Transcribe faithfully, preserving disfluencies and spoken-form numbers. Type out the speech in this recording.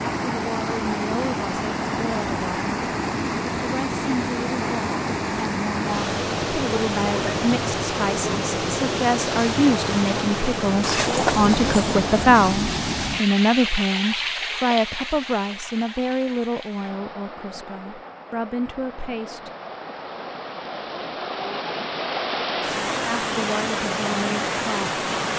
water in the old vessel to boil the water. The rice seemed a little raw and more water. Put a little bag of mixed spices, such as are used in making pickles, on to cook with the fowl. In another pan, fry a cup of rice in a very little oil or Crisco. Rub into a paste. Afterward, it is made hot.